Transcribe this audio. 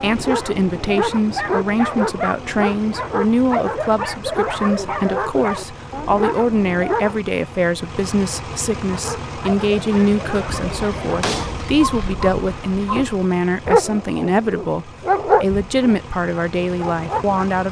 answers to invitations, arrangements about trains, renewal of club subscriptions, and of course, all the ordinary, everyday affairs of business, sickness, engaging new cooks, and so forth. These will be dealt with in the usual manner as something inevitable, a legitimate part of our daily life, wound out of